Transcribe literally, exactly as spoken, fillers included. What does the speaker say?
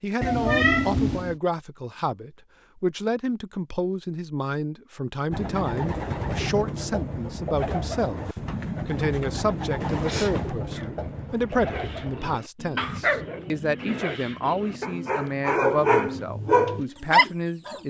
He had an odd autobiographical habit which led him to compose in his mind from time to time a short sentence about himself, containing a subject in the third person and a predicate in the past tense. Is that each of them always sees a man above himself, whose patronage